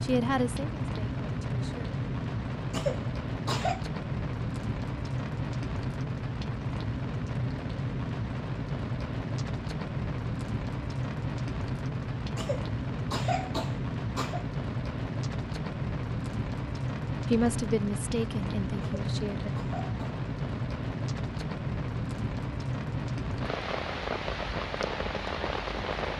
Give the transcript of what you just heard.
She had had a savings bank ready to assure. He must have been mistaken in thinking she had been.